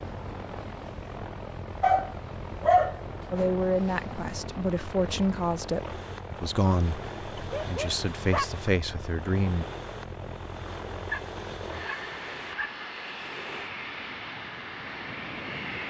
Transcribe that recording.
They were in that quest, but if fortune caused it. It was gone, and she stood face to face with her dream.